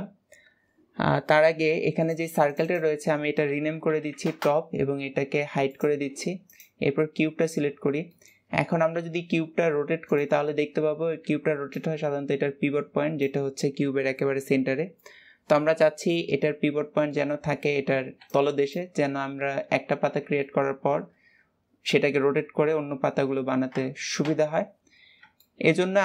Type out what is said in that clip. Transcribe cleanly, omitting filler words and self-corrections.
তার আগে এখানে যে সার্কেলটা রয়েছে আমি এটা রিনেম করে দিচ্ছি টপ এবং এটাকে হাইড করে দিচ্ছি। এরপর কিউবটা সিলেক্ট করি। এখন আমরা যদি কিউবটা রোটেট করি তাহলে দেখতে পাবো কিউবটা রোটেট হয় সাধারণত এটার পিভট পয়েন্ট, যেটা হচ্ছে কিউবের একেবারে সেন্টারে। তো আমরা চাচ্ছি এটার পিভট পয়েন্ট যেন থাকে এটার তলদেশে, যেন আমরা একটা পাতা ক্রিয়েট করার পর সেটাকে রোটেট করে অন্য পাতাগুলো বানাতে সুবিধা হয়। এজন্য